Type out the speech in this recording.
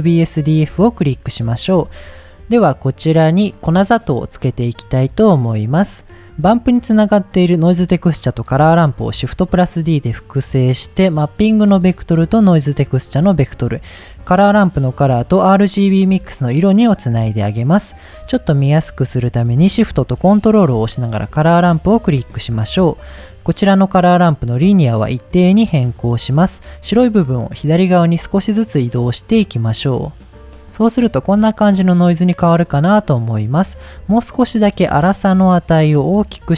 BSDF をクリックしましょう。ではこちらに粉砂糖をつけていきたいと思います。バンプにつながっているノイズテクスチャとカラーランプを Shift+D で複製してマッピングのベクトルとノイズテクスチャのベクトル、カラーランプのカラーと RGB ミックスの色にをつないであげます。ちょっと見やすくするために Shift とコントロールを押しながらカラーランプをクリックしましょう。こちらのカラーランプのリニアは一定に変更します。白い部分を左側に少しずつ移動していきましょう。そうするとこんな感じのノイズに変わるかなと思います。もう少しだけ粗さの値を大きく